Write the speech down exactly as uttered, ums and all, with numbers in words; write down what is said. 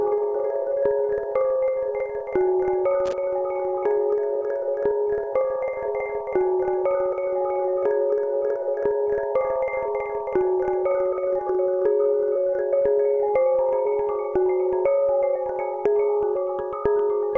(no speech)